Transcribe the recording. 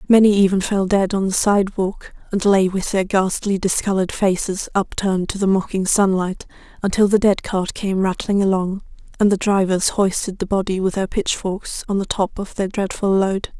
Many even fell dead on the sidewalk and lay with their ghastly discoloured faces upturned to the mocking sunlight until the dead cart came rattling along, and the drivers hoisted the body with their pitchforks on the top of their dreadful load.